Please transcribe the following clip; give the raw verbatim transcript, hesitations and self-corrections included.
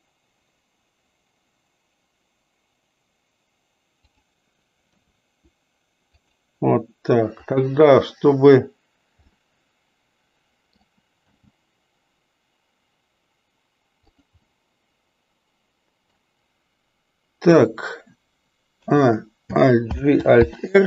Вот так. Тогда, чтобы так, а, Alt-G, Alt-R.